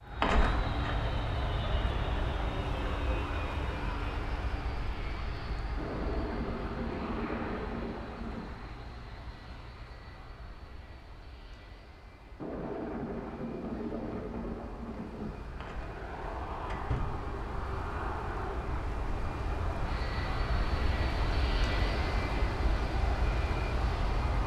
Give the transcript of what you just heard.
(no speech)